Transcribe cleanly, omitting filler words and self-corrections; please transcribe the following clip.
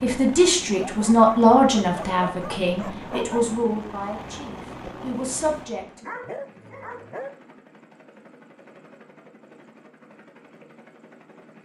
If the district was not large enough to have a king, it was ruled by a chief, who was subject to...